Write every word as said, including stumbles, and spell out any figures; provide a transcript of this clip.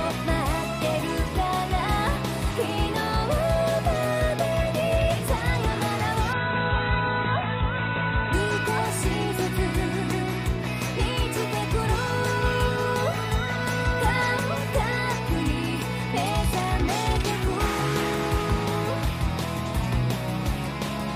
(no speech)